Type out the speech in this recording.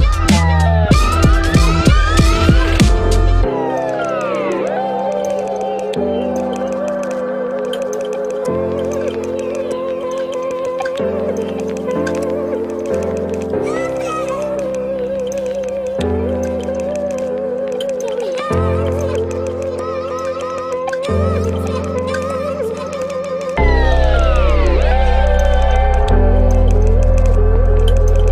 (no speech)